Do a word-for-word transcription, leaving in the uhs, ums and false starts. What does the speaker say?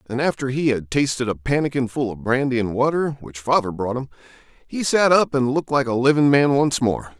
and after he had tasted a pannikin full of brandy and water, which father brought him, he sat up and looked like a living man once more.